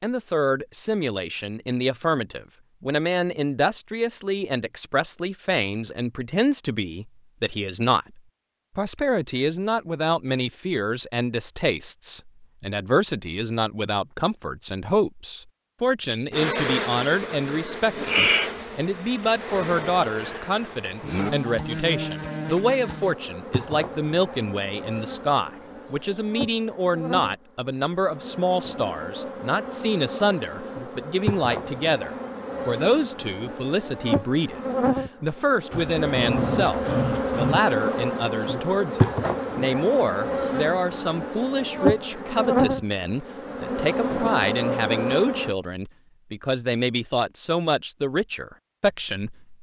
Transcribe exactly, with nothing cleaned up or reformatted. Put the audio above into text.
And the third, simulation in the affirmative, when a man industriously and expressly feigns and pretends to be that he is not. Prosperity is not without many fears and distastes, and adversity is not without comforts and hopes. Fortune is to be honored and respected, and it be but for her daughters confidence and reputation. The way of fortune is like the Milky Way in the sky, which is a meeting or knot of a number of small stars, not seen asunder, but giving light together. For those two felicity breedeth, the first within a man's self, the latter in others towards him. Nay more, there are some foolish, rich, covetous men that take a pride in having no children, because they may be thought so much the richer. Affection